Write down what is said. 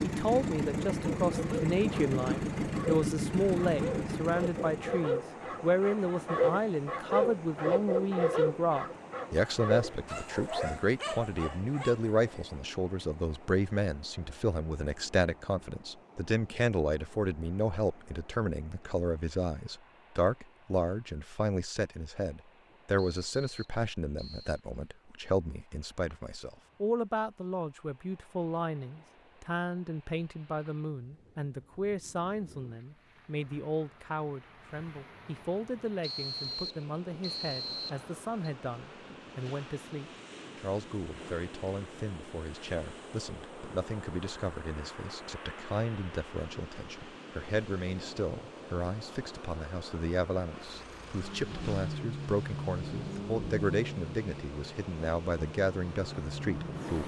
He told me that just across the Canadian line there was a small lake surrounded by trees, wherein there was an island covered with long reeds and grass. The excellent aspect of the troops and the great quantity of new deadly rifles on the shoulders of those brave men seemed to fill him with an ecstatic confidence. The dim candlelight afforded me no help in determining the color of his eyes. Dark, large, and finely set in his head. There was a sinister passion in them at that moment, which held me in spite of myself. All about the lodge were beautiful linings, tanned and painted by the moon, and the queer signs on them made the old coward tremble. He folded the leggings and put them under his head, as the son had done, and went to sleep. Charles Gould, very tall and thin before his chair, listened, but nothing could be discovered in his face except a kind and deferential attention. Her head remained still, her eyes fixed upon the house of the Avellanos, whose chipped pilasters, broken cornices, the whole degradation of dignity was hidden now by the gathering dusk of the street, who,